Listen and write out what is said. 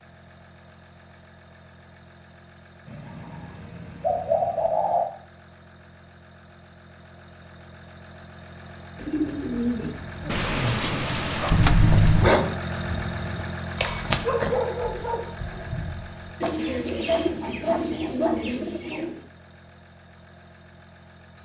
(no speech)